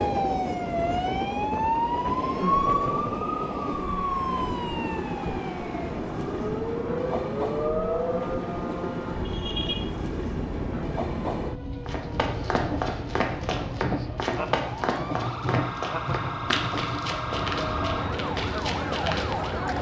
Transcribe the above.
(no speech)